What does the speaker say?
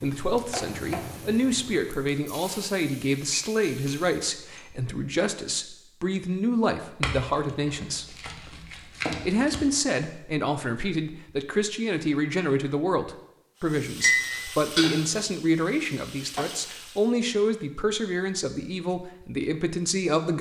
In the 12th century, a new spirit pervading all society gave the slave his rights, and through justice, breathed new life into the heart of nations. It has been said, and often repeated, that Christianity regenerated the world. Provisions. But the incessant reiteration of these threats only shows the perseverance of the evil and the impotency of the